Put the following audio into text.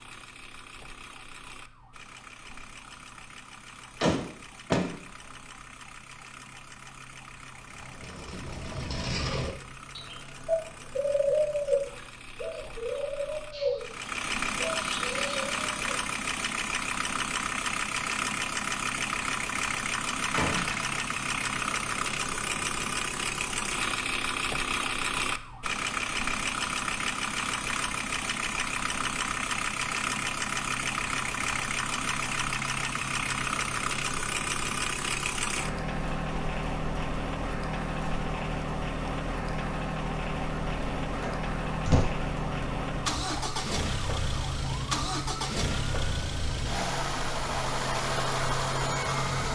(no speech)